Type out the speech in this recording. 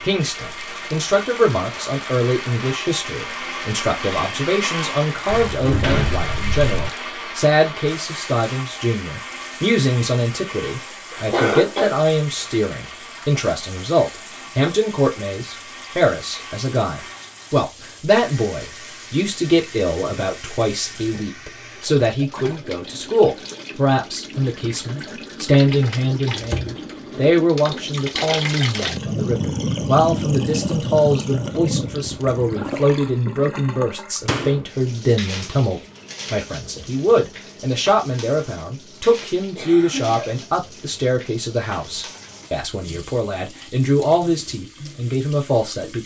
Kingston, instructive remarks on early English history, instructive observations on carved oak and life in general, sad case of Stiggins, Jr., musings on antiquity, I forget that I am steering, interesting result, Hampton Court maze, Harris as a guide. Well, that boy used to get ill about twice a week, so that he couldn't go to school. Perhaps from the casement, standing hand in hand, they were watching the tall moonlight on the river, while from the distant halls the boisterous revelry floated in broken bursts of faint-heard din and tumult. My friend said he would, and the shopman thereupon took him through the shop and up the staircase of the house. He asked 1 year, poor lad, and drew all his teeth, and gave him a false set